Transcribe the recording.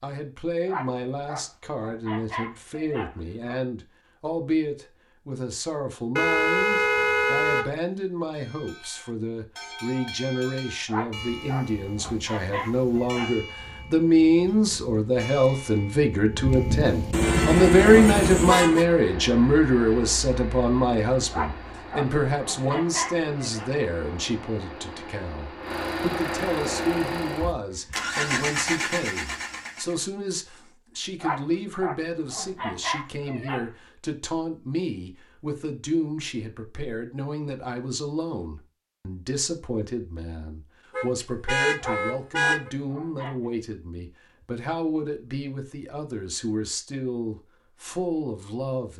I had played my last card and it had failed me, and, albeit with a sorrowful mind, I abandoned my hopes for the regeneration of the Indians, which I had no longer the means or the health and vigor to attempt. On the very night of my marriage, a murderer was set upon my husband, and perhaps one stands there, and she pointed to Ticao, who could tell us who he was and whence he came. So soon as she could leave her bed of sickness, she came here to taunt me with the doom she had prepared, knowing that I was alone. And disappointed man was prepared to welcome the doom that awaited me. But how would it be with the others who were still full of love